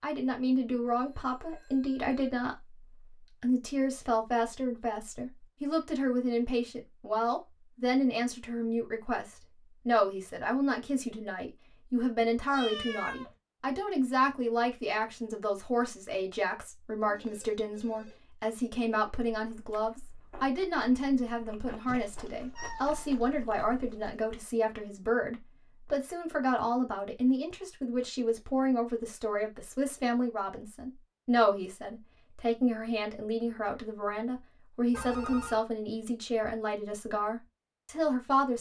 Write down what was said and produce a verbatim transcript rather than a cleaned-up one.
I did not mean to do wrong, Papa. Indeed, I did not. And the tears fell faster and faster. He looked at her with an impatient, well? Then, in answer to her mute request, no, he said, I will not kiss you tonight. You have been entirely too naughty. I don't exactly like the actions of those horses, Ajax, remarked Mister Dinsmore, as he came out putting on his gloves. I did not intend to have them put in harness today. Elsie wondered why Arthur did not go to see after his bird, but soon forgot all about it in the interest with which she was poring over the story of the Swiss Family Robinson. No, he said, taking her hand and leading her out to the veranda, where he settled himself in an easy chair and lighted a cigar. Till her father